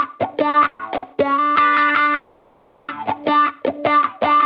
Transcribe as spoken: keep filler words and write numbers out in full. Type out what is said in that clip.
(no speech)